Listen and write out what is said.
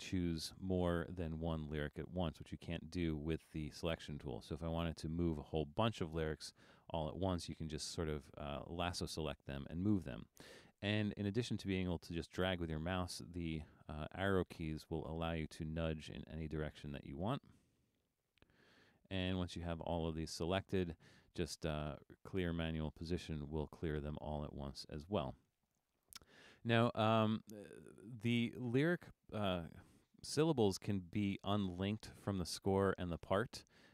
choose more than one lyric at once, which you can't do with the selection tool. So if I wanted to move a whole bunch of lyrics all at once, you can just sort of lasso select them and move them. And in addition to being able to just drag with your mouse, the arrow keys will allow you to nudge in any direction that you want. And once you have all of these selected, just clear manual position will clear them all at once as well. Now, the lyric syllables can be unlinked from the score and the part.